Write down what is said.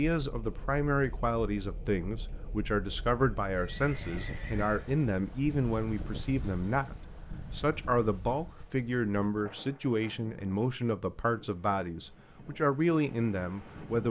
ideas of the primary qualities of things, which are discovered by our senses, and are in them even when we perceive them not. Such are the bulk, figure, number, situation, and motion of the parts of bodies, which are really in them, whether